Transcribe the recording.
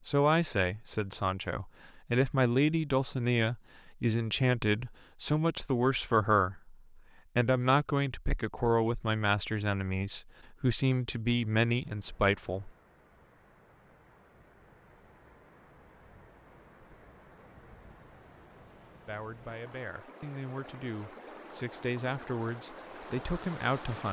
"So I say," said Sancho, "and if my lady Dulcinea is enchanted, so much the worse for her; and I'm not going to pick a quarrel with my master's enemies, who seem to be many and spiteful." Devoured by a bear. They were to do. 6 days afterwards they took him out to hunt.